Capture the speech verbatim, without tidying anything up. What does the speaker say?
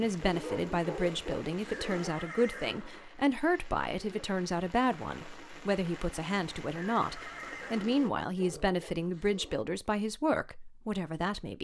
is benefited by the bridge building if it turns out a good thing, and hurt by it if it turns out a bad one, whether he puts a hand to it or not. And meanwhile he is benefiting the bridge builders by his work, whatever that may be.